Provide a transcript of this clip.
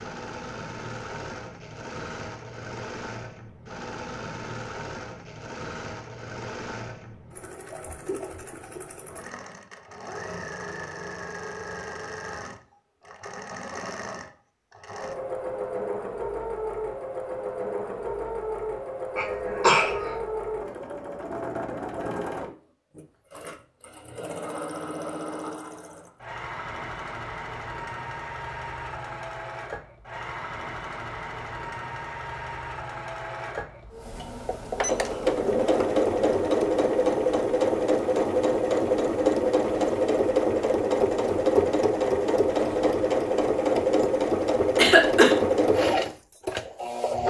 (no speech)